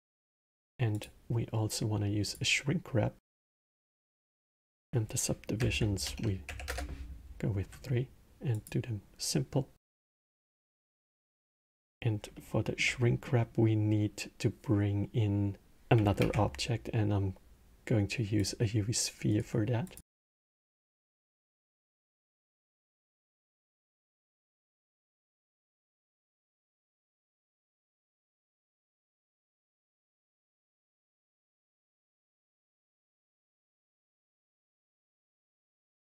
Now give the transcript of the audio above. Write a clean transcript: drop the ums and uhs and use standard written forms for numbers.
And we also want to use a shrink wrap. And the subdivisions, we go with 3 and do them simple. And for the shrink wrap, we need to bring in another object, and I'm going to use a UV sphere for that.